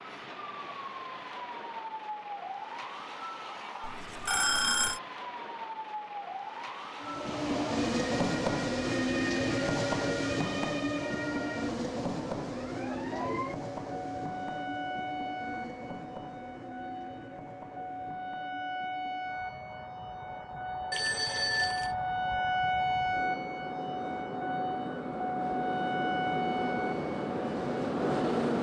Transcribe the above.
(no speech)